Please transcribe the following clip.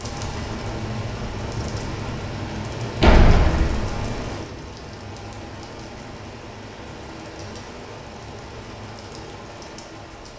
(no speech)